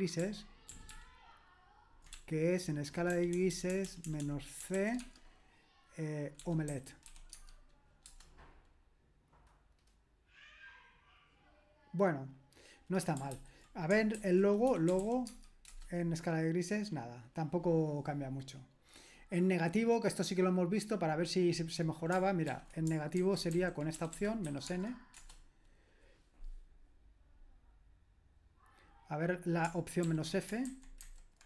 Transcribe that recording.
grises, que es en escala de grises menos C omelette. Bueno, no está mal. A ver, el logo en escala de grises, nada, tampoco cambia mucho. En negativo, que esto sí que lo hemos visto para ver si se mejoraba, mira, en negativo sería con esta opción, menos N. A ver la opción menos F.